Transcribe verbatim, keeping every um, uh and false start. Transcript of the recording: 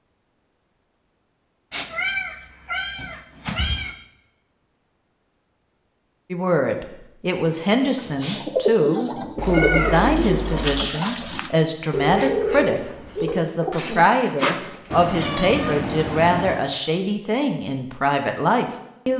Word. It was Henderson, too, who resigned his position as dramatic critic because the proprietor of his paper did rather a shady thing in private life.